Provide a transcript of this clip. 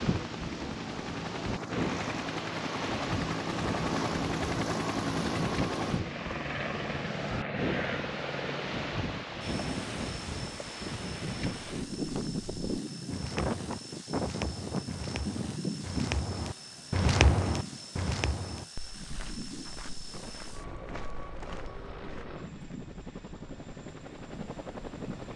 (no speech)